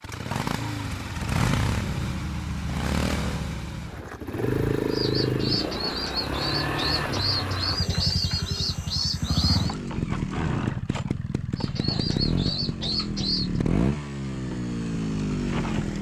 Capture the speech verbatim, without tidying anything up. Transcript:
(no speech)